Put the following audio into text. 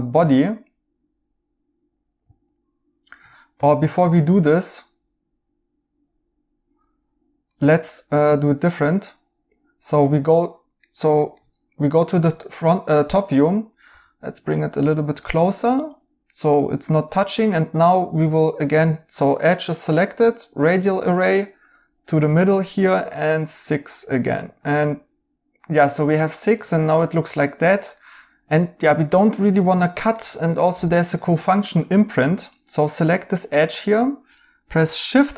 body. But before we do this, let's do it different. So we go to the front top view. Let's bring it a little bit closer, so it's not touching. And now we will again, so edge is selected, radial array to the middle here, and 6 again. And yeah, so we have 6, and now it looks like that. And yeah, we don't really want to cut, and also there's a cool function imprint. So select this edge here, press Shift